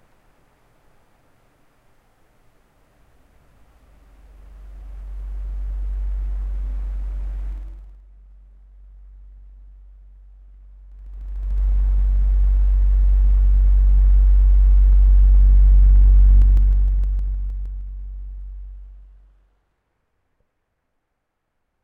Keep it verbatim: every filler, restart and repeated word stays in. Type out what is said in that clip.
(no speech)